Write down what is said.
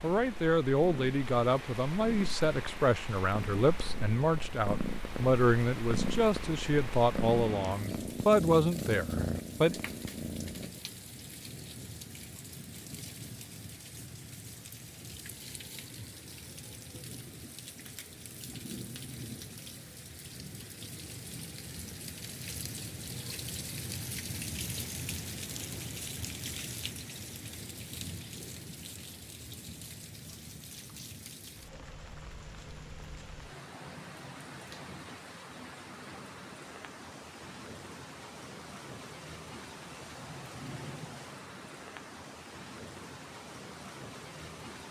Right there, the old lady got up with a mighty set expression around her lips and marched out, muttering that it was just as she had thought all along. Bud wasn't there, but...